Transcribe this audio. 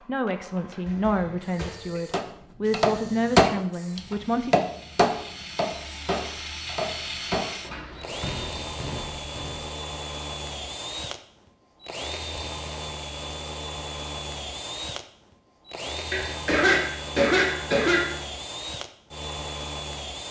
"No, Excellency, no," returned the steward, with a sort of nervous trembling, which Monty...